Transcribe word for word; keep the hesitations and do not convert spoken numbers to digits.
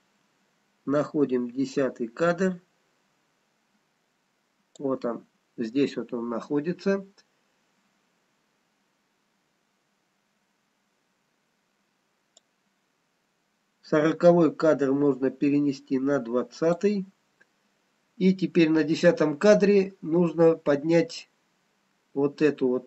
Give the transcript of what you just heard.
Находим десятый кадр. Вот он. Здесь вот он находится. Сороковой кадр можно перенести на двадцатый. И теперь на десятом кадре нужно поднять вот эту вот